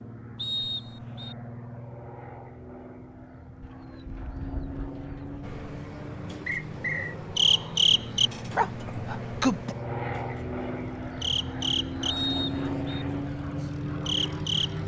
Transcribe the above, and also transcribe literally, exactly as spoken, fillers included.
Good.